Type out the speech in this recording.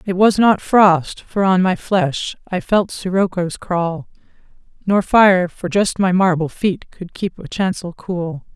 It was not frost, for on my flesh I felt siroco's crawl, nor fire, for just my marble feet could keep a chancel cool.